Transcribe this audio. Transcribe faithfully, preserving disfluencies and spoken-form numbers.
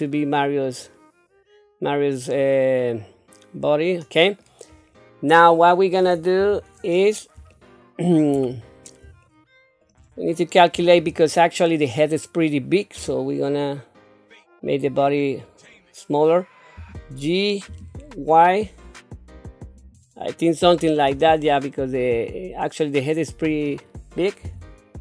to be Mario's Mario's uh, body. Okay, now what we're gonna do is we need to calculate, because actually the head is pretty big, so we're gonna make the body smaller. G Y, I think something like that, yeah, because the actually the head is pretty big.